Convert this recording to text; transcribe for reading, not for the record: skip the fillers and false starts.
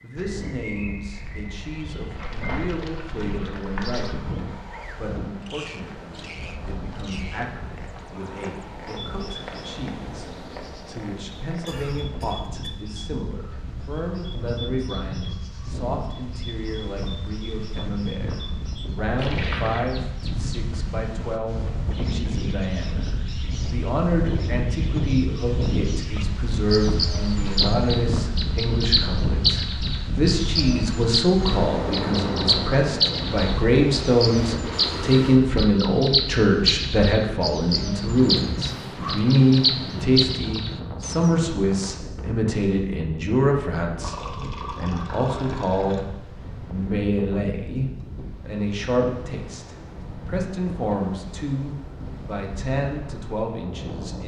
This names a cheese of agreeable flavor when ripe, but unfortunately it becomes acrid with age or cooked cheese, to which Pennsylvania pot is similar. Firm, leathery rind, soft interior like Brie or Camembert, round 5 to 6 by 12 inches in diameter. The honored Antiquity Roquette is preserved in the anonymous English couplet. This cheese was so called because it was pressed by gravestones taken from an old church that had fallen into ruins. Creamy, tasty, summer Swiss, imitated in Jura, France, and also called Meillet, and a sharp taste. Pressed in forms 2 by 10 to 12 inches